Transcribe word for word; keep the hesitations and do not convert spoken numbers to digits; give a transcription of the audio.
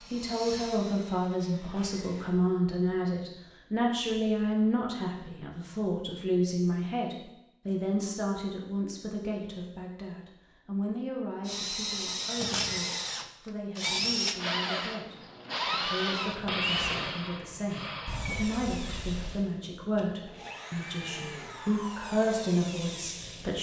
He told her of her father's impossible command, and added, "Naturally, I am not happy at the thought of losing my head." They then started at once for the gate of Bagdad, and when they arrived the people were overjoyed, for they had believed they were dead. The Caliph recovered himself and did the same, but neither could think of the magic word. The magician, who cursed in a voice, but